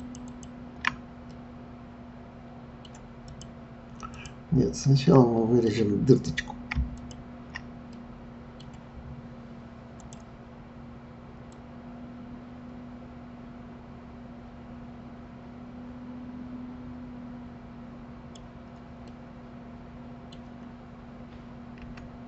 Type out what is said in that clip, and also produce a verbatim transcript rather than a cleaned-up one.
Нет, сначала мы вырежем дырочку.